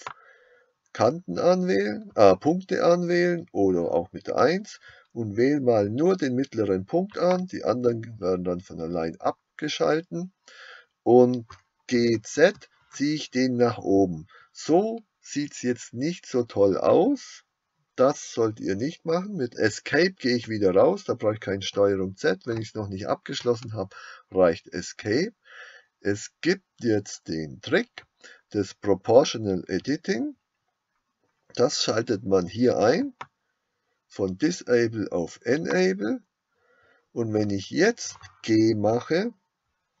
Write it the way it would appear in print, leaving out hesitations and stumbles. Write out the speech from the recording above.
Kanten anwählen, Punkte anwählen oder auch mit der 1 und wähle mal nur den mittleren Punkt an. Die anderen werden dann von allein abgeschalten. Und GZ ziehe ich den nach oben. So sieht es jetzt nicht so toll aus. Das sollt ihr nicht machen. Mit Escape gehe ich wieder raus. Da brauche ich keine Steuerung Z. Wenn ich es noch nicht abgeschlossen habe, reicht Escape. Es gibt jetzt den Trick des Proportional Editing. Das schaltet man hier ein. Von Disable auf Enable. Und wenn ich jetzt G mache,